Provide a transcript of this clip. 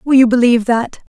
Will you believe that?